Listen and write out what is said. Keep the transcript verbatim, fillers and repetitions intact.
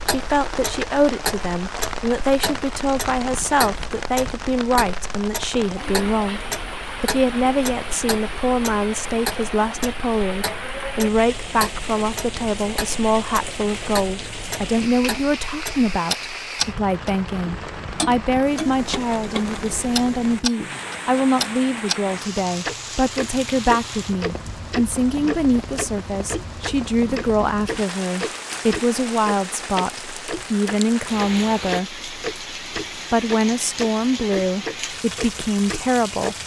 She felt that she owed it to them, and that they should be told by herself that they had been right and that she had been wrong. But he had never yet seen the poor man stake his last Napoleon and rake back from off the table a small hatful of gold. "I don't know what you are talking about," replied Benkei. "I buried my child under the sand on the beach. I will not leave the girl today, but will take her back with me." And sinking beneath the surface, she drew the girl after her. It was a wild spot, even in calm weather, but when a storm blew, it became terrible,